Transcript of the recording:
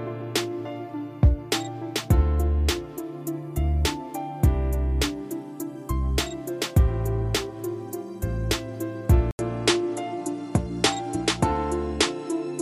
(no speech)